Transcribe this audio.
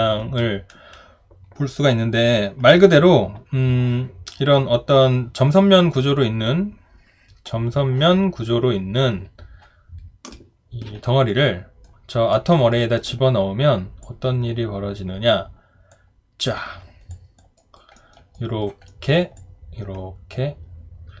을 볼 수가 있는데, 말 그대로 이런 어떤 점선면 구조로 있는 이 덩어리를 저 아톰 어레이에다 집어넣으면 어떤 일이 벌어지느냐. 자, 요렇게